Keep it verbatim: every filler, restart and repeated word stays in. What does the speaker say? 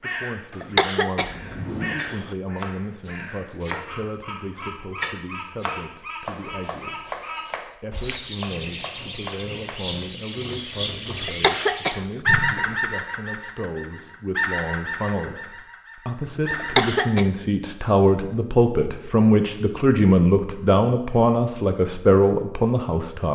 The forester even was frequently among the missing, but was relatively supposed to be subject to the ague. Efforts were made to prevail upon the elderly part of the trade to permit the introduction of stoves with long funnels. Opposite to the singing seat towered the pulpit, from which the clergyman looked down upon us like a sparrow upon the housetop.